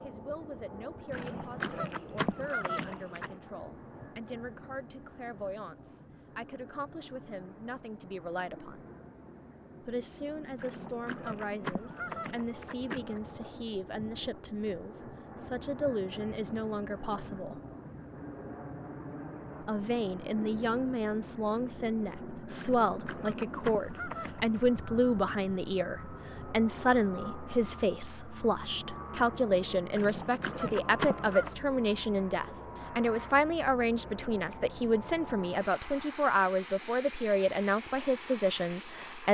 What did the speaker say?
His will was at no period positively or thoroughly under my control, and in regard to clairvoyance, I could accomplish with him nothing to be relied upon. But as soon as a storm arises, and the sea begins to heave and the ship to move, such a delusion is no longer possible. A vein in the young man's long thin neck swelled like a cord, and went blue behind the ear, and suddenly his face flushed. Calculation in respect to the epoch of its termination in death, and it was finally arranged between us that he would send for me about 24 hours before the period announced by his physicians